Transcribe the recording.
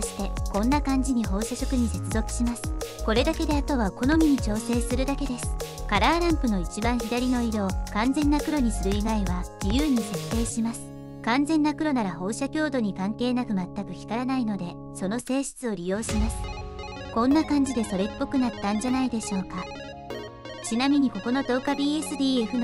してこんな感じに放射色に接続します。これだけであとは好みに調整するだけです。カラーランプの一番左の色を完全な黒にする以外は自由に設定します。完全な黒なら放射強度に関係なく全く光らないので、その性質を利用します。こんな感じでそれっぽくなったんじゃないでしょうか。ちなみにここの10日 BSDF の